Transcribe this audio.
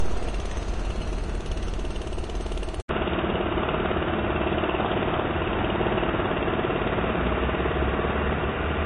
(no speech)